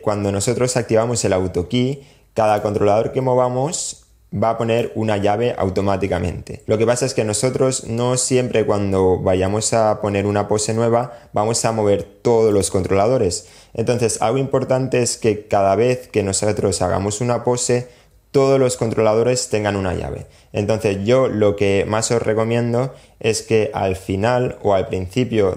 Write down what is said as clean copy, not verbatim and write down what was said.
Cuando nosotros activamos el AutoKey, cada controlador que movamos va a poner una llave automáticamente. Lo que pasa es que nosotros no siempre cuando vayamos a poner una pose nueva vamos a mover todos los controladores. Entonces algo importante es que cada vez que nosotros hagamos una pose, todos los controladores tengan una llave. Entonces yo lo que más os recomiendo es que al final o al principio